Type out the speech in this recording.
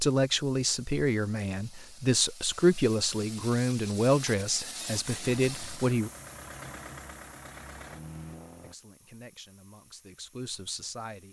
intellectually superior man, this scrupulously groomed and well-dressed, as befitted what he... Excellent connection amongst the exclusive society